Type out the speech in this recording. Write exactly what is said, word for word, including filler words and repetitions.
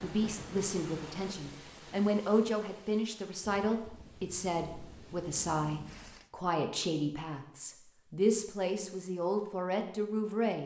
The beast listened with attention, and when Ojo had finished the recital, it said, with a sigh, "Quiet, shady paths. This place was the old Forêt de Rouvray.